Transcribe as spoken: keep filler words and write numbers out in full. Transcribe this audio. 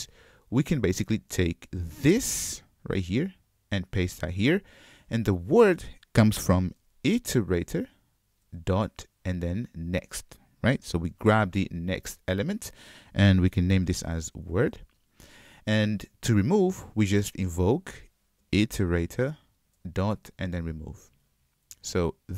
next, we can basically take this right here and paste that here. And the word comes from iterator dot and then next, right? So we grab the next element and we can name this as word. And to remove, we just invoke iterator dot and then remove. So